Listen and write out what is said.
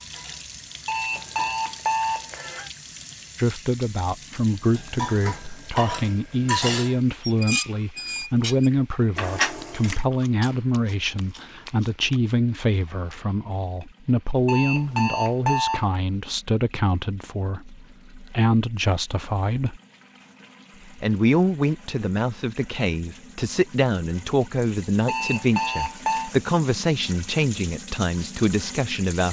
drifted about from group to group, talking easily and fluently, and winning approval, compelling admiration, and achieving favor from all. Napoleon and all his kind stood accounted for, and justified. And we all went to the mouth of the cave to sit down and talk over the night's adventure, the conversation changing at times to a discussion of our